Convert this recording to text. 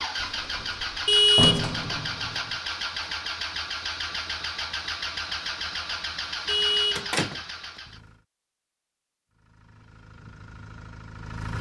(no speech)